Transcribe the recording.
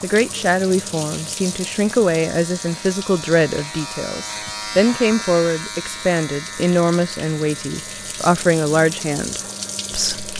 The great shadowy form seemed to shrink away as if in physical dread of details, then came forward, expanded, enormous and weighty, offering a large hand. "Psst,"